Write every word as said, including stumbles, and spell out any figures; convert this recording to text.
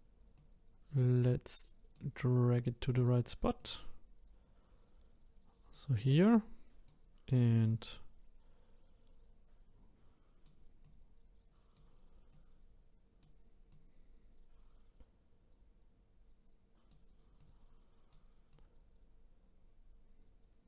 Let's drag it to the right spot. So here, and